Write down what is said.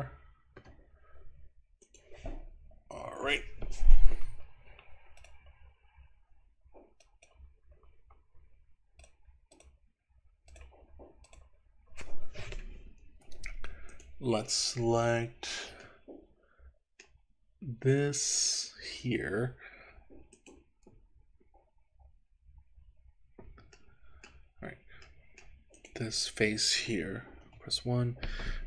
All right. Let's select this here. All right. This face here. Press 1.